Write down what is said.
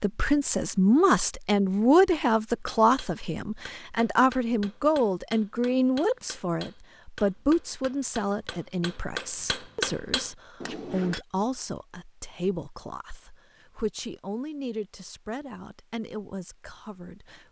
The princess must and would have the cloth of him, and offered him gold and green woods for it, but Boots wouldn't sell it at any price. Scissors owned also a tablecloth, which she only needed to spread out, and it was covered